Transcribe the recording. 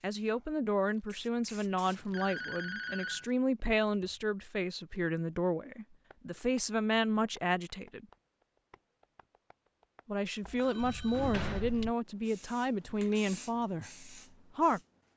As he opened the door in pursuance of a nod from Lightwood, an extremely pale and disturbed face appeared in the doorway—the face of a man much agitated. "But I should feel it much more if I didn't know it to be a tie between me and father. Hark!